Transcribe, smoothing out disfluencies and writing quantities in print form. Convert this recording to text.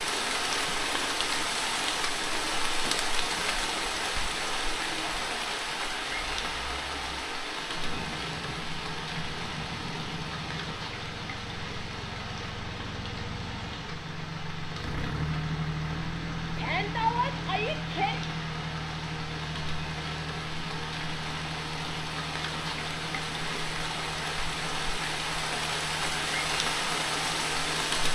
(no speech)